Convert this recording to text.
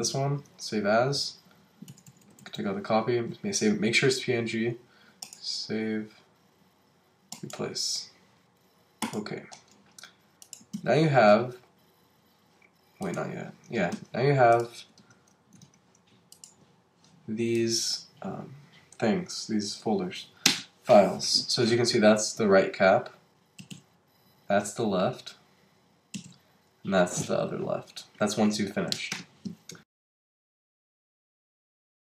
This one, save as. Take out the copy. Make sure it's PNG. Save. Replace. Okay. Now you have. Wait, not yet. Yeah. Now you have these things, these folders, files. So as you can see, that's the right cap. That's the left. And that's the other left. That's once you've finished.